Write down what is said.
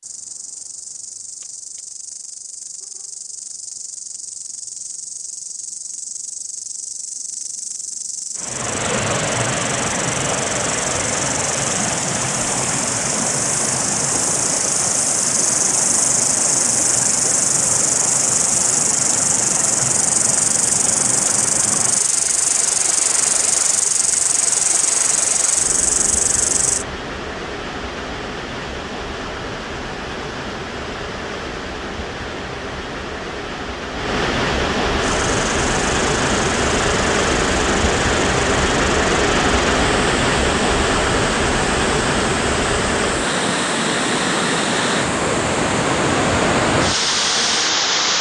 (no speech)